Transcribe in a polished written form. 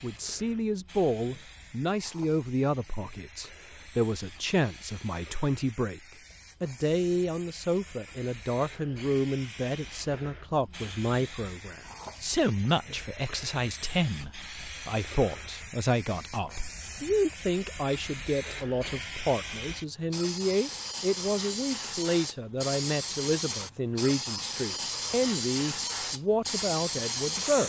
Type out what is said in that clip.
With Celia's ball nicely over the other pocket, there was a chance of my 20 break. A day on the sofa in a darkened room in bed at 7 o'clock was my program. So much for exercise 10, I thought as I got up. Do you think I should get a lot of partners as Henry VIII? It was a week later that I met Elizabeth in Regent Street. Henry, what about Edward I?